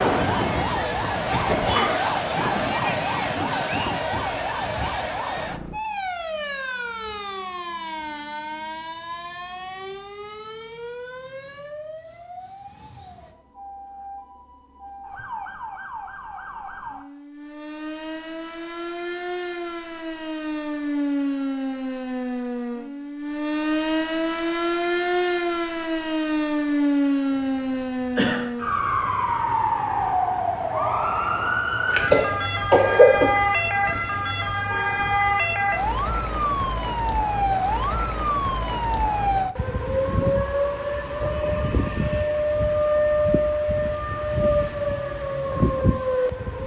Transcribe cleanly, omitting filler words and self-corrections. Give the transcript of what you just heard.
(no speech)